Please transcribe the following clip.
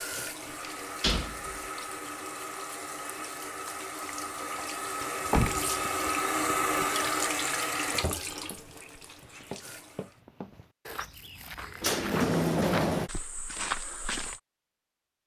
(no speech)